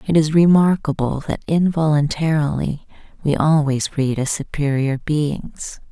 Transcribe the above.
It is remarkable that involuntarily we always read as superior beings.